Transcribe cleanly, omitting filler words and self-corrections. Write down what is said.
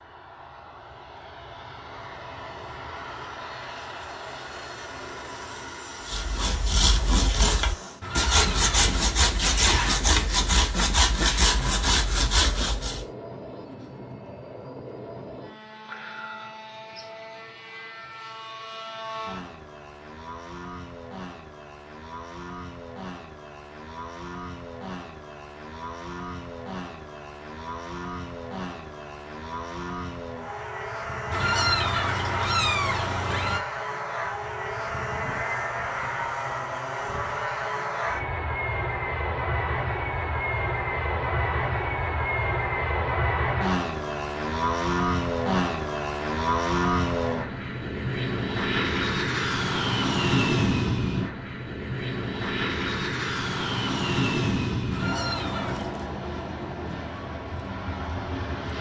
(no speech)